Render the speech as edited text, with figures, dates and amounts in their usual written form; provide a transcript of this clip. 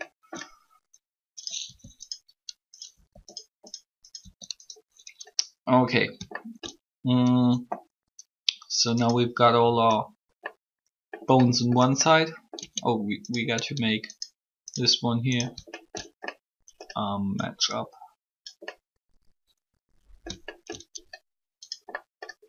Okay. So now we've got all our bones on one side. Oh, we got to make this one here match up.